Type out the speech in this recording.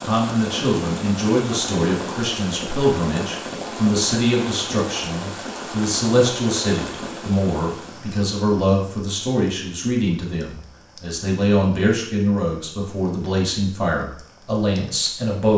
Tom and the children enjoyed the story of Christian's pilgrimage from the city of destruction to the celestial city, the more because of her love for the story she was reading to them as they lay on bearskin rugs before the blazing fire, a lance and a bow